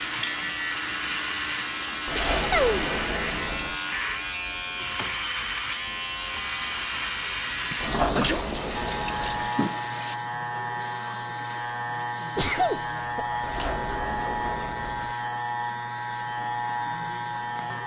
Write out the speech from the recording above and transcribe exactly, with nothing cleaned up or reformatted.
(no speech)